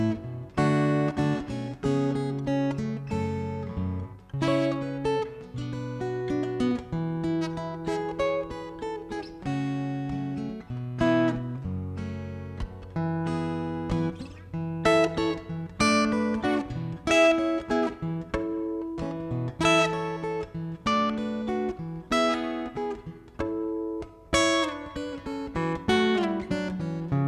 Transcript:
(no speech)